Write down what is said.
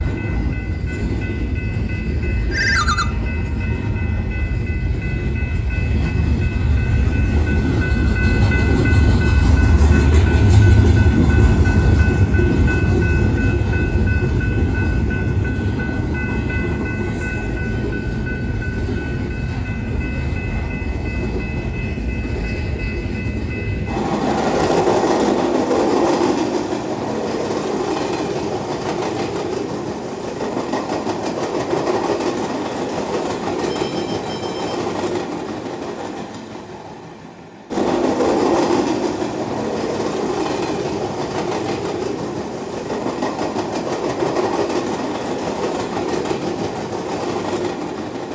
(no speech)